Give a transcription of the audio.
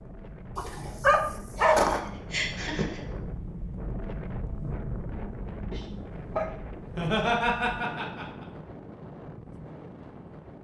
(no speech)